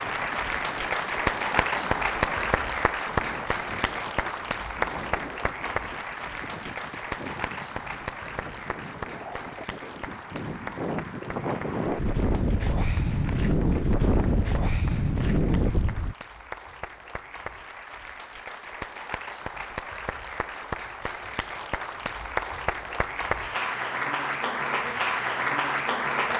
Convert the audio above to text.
(no speech)